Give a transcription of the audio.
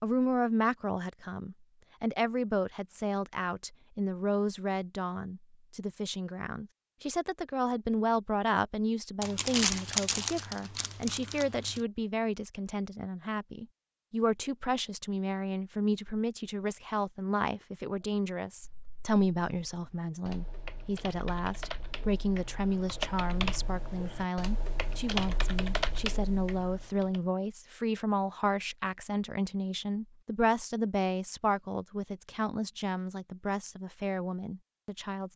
A rumor of mackerel had come, and every boat had sailed out in the rose-red dawn to the fishing grounds. She said that the girl had been well brought up and used to better things than the Cove could give her, and she feared that she would be very discontented and unhappy. "You are too precious to me, Marian, for me to permit you to risk health and life if it were dangerous." "Tell me about yourself, Magdalen," he said at last, breaking the tremulous charm of the sparkling silence. "She wants me," she said in a low, thrilling voice, free from all harsh accent or intonation. The breast of the bay sparkled with its countless gems like the breast of a fair woman. The child's